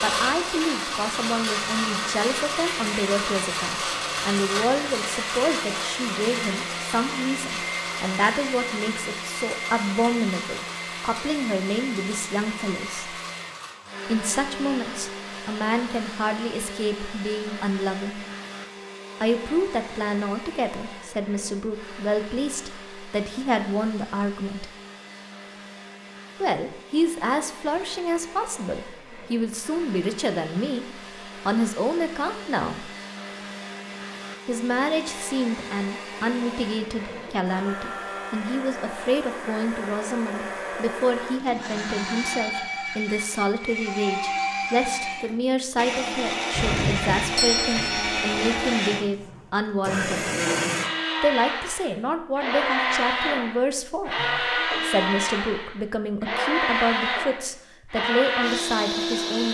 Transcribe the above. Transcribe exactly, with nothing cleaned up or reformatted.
But I believe because someone was only jealous of him on bigger towards him, and the world will suppose that she gave him some reason, and that is what makes it so abominable, coupling her name with this young fellow's. In such moments, a man can hardly escape being unloving. "I approve that plan altogether," said Mister Brooke, well pleased that he had won the argument. "Well, he is as flourishing as possible. He will soon be richer than me, on his own account now." His marriage seemed an unmitigated calamity, and he was afraid of going to Rosamond before he had vented himself in this solitary rage, lest the mere sight of her should exasperate him and make him behave unwarrantably. "They like to say not what they have chapter and verse for," said Mister Brooke, becoming acute about the truths that lay on the side of his own